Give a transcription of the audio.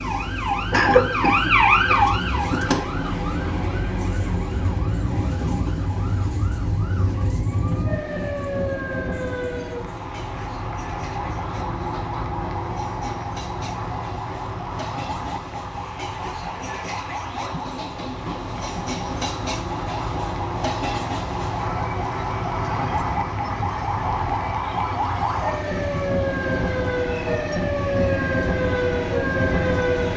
(no speech)